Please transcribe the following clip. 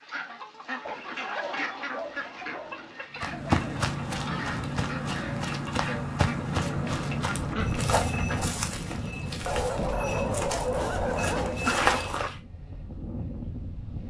(no speech)